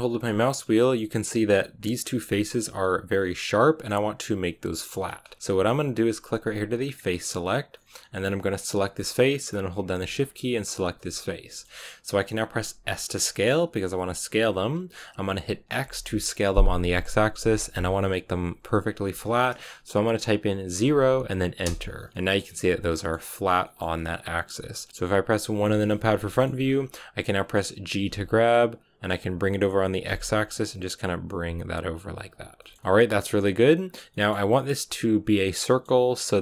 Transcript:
hold my mouse wheel, you can see that these two faces are very sharp and I want to make those flat. So what I'm going to do is click right here to the face select, and then I'm going to select this face, and then I'll hold down the shift key and select this face. So I can now press S to scale because I want to scale them. I'm going to hit X to scale them on the X-axis, and I want to make them perfectly flat. So I'm going to type in 0 and then enter. And now you can see that those are flat on that axis. So if I press 1 on the numpad for front view, I can now press G to grab, and I can bring it over on the X-axis and just kind of bring that over like that. All right, that's really good. Now I want this to be a circle so